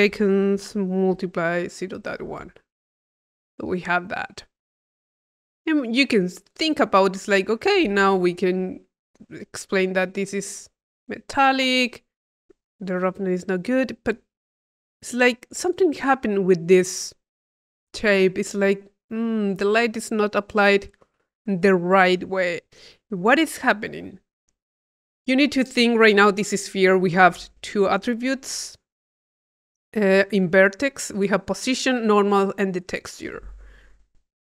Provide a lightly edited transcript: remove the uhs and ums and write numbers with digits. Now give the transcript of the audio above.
seconds multiply 0.1. So we have that. And you can think about it's like, okay, now we can explain that this is metallic, the roughness is not good, but it's like something happened with this tape. It's like the light is not applied in the right way. What is happening? You need to think right now, this sphere, we have two attributes in vertex. We have position, normal, and the texture.